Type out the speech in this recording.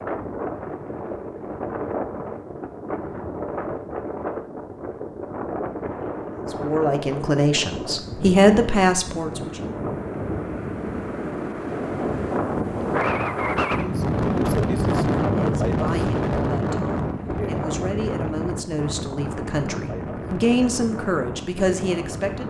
His warlike inclinations. He had the passports which and was ready at a moment's notice to leave the country. Gained some courage because he had expected